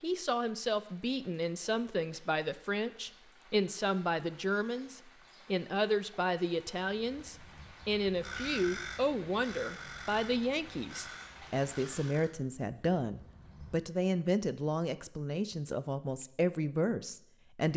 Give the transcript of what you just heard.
He saw himself beaten in some things by the French, in some by the Germans, in others by the Italians, and in a few, oh wonder, by the Yankees. As the Samaritans had done, but they invented long explanations of almost every verse, and